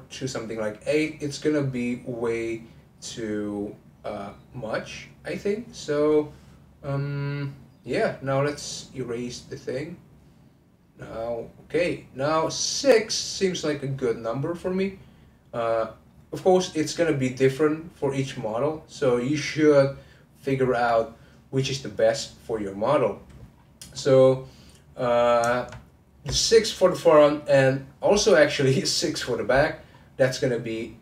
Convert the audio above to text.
choose something like 8, it's gonna be way too much, I think. So yeah, now let's erase the thing. Now, okay, now 6 seems like a good number for me. Of course, it's gonna be different for each model, so you should figure out which is the best for your model. So the 6 for the front and also actually 6 for the back, that's gonna be